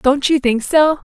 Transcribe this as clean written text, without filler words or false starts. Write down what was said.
Don't you think so?